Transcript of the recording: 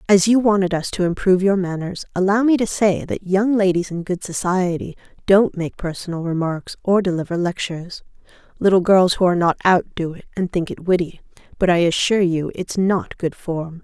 As you wanted us to improve your manners, allow me to say that young ladies in good society don't make personal remarks or deliver lectures. Little girls who are not out do it and think it witty, but I assure you it's not good form.